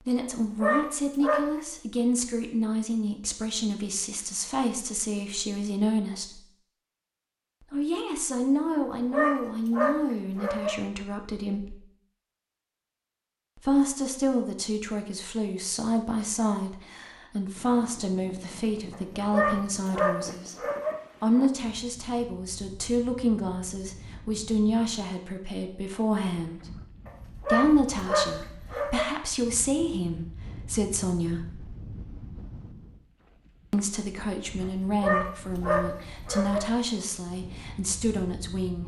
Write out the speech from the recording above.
"Then it's all right," said Nicholas, again scrutinising the expression of his sister's face to see if she was in earnest. "Oh yes, I know, Natasha interrupted him. Faster still the two troikers flew side by side, and faster moved the feet of the galloping side horses. On Natasha's table stood 2 looking glasses which Dunyasha had prepared beforehand. "Down, Natasha, perhaps you'll see him," said Sonia. To the coachman and ran for a moment to Natasha's sleigh and stood on its wing.